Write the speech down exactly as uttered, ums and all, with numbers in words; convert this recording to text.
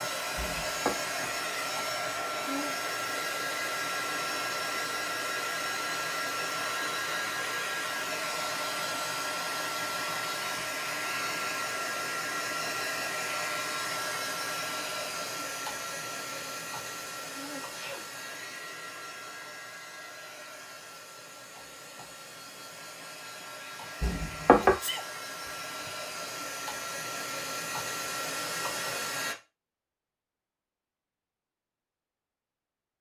(no speech)